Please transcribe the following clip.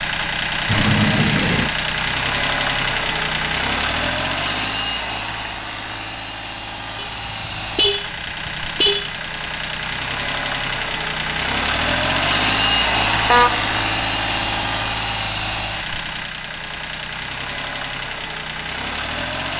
(no speech)